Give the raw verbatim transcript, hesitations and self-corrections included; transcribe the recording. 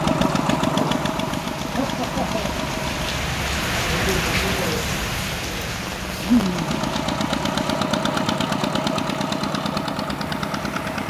Hmm.